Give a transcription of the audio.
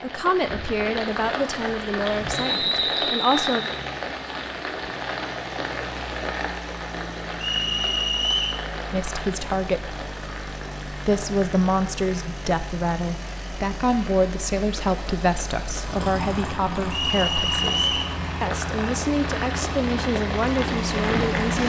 A comet appeared at about the time of the Miller excitement, and also missed his target. This was the monster's death rattle. Back on board, the sailors helped divest us of our heavy copper carapaces, and listening to exclamations of wonder from surrounding unseen